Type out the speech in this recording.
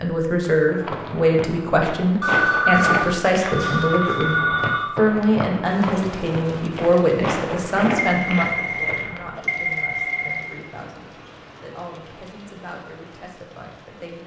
and with reserve, waited to be questioned, answered precisely and deliberately, firmly and unhesitatingly he bore witness that the sum spent a month ago not have been less than 3,000, that all the peasants about here would testify that they